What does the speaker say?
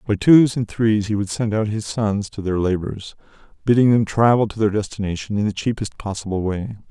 By 2s and 3s he would send out his sons to their labors, bidding them travel to their destination in the cheapest possible way.